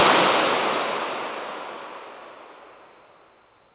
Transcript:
(no speech)